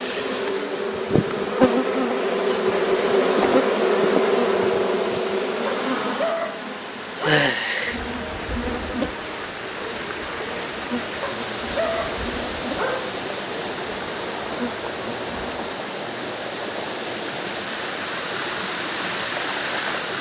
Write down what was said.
(no speech)